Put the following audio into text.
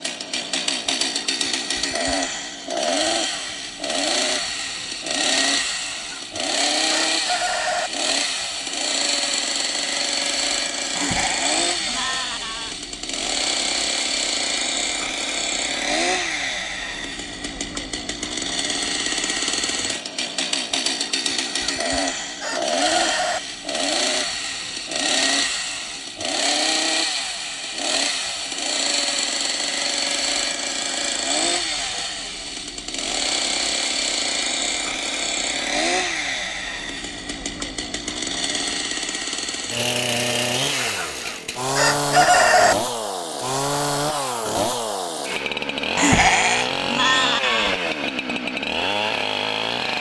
(no speech)